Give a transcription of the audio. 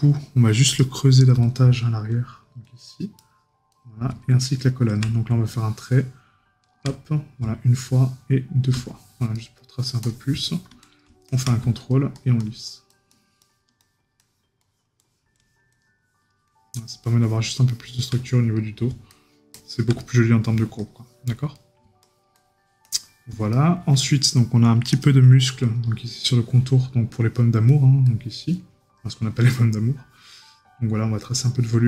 bout, on va juste le creuser davantage à l'arrière, donc ici, voilà, et ainsi que la colonne. Donc là on va faire un trait, hop, voilà, une fois et deux fois, voilà, juste pour tracer un peu plus. On fait un contrôle et on lisse. Voilà, ça permet d'avoir juste un peu plus de structure au niveau du dos. C'est beaucoup plus joli en termes de courbe, d'accord? Voilà, ensuite donc on a un petit peu de muscle donc ici sur le contour, donc pour les pommes d'amour, hein, donc ici, ce qu'on appelle les pommes d'amour. Donc voilà, on va tracer un peu de volume.